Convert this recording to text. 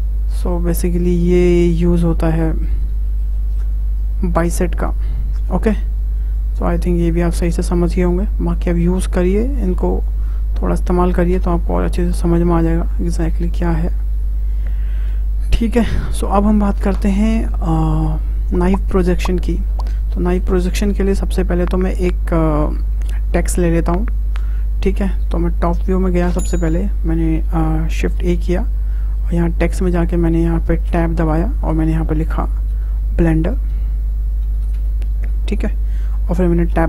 So basically ये use होता है बाइसेट का। ओके, तो आई थिंक ये भी आप सही से समझ गए होंगे। बाकी आप यूज़ करिए, इनको थोड़ा इस्तेमाल करिए तो आपको और अच्छे से समझ में आ जाएगा एग्जैक्टली क्या है। ठीक है, सो अब हम बात करते हैं नाइफ प्रोजेक्शन की। तो नाइफ प्रोजेक्शन के लिए सबसे पहले तो मैं एक टेक्स्ट ले लेता हूँ। ठीक है, तो मैं टॉप व्यू में गया, सबसे पहले मैंने शिफ्ट A किया और यहाँ टेक्स्ट में जाके मैंने यहाँ पे टैब दबाया और मैंने यहाँ पे लिखा ब्लेंडर। ठीक है, और फिर मैंने टैब